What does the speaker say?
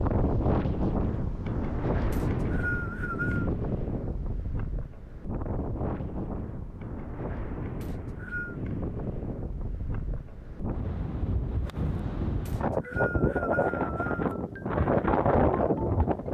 (no speech)